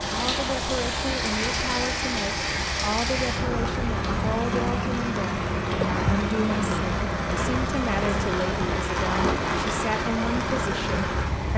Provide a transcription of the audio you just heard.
all the reparation in your power to make, all the reparation that the whole world can endure. Undo my sin seemed to matter to Lady Isabel. She sat in one position.